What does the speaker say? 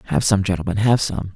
Have some, gentlemen, have some.